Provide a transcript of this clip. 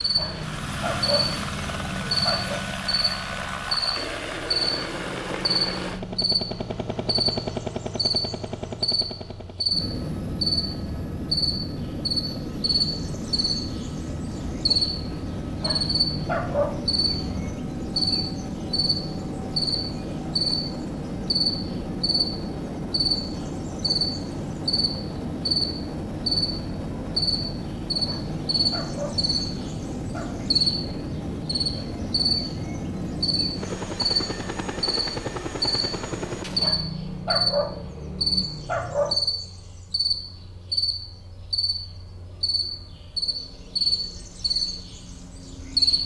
(no speech)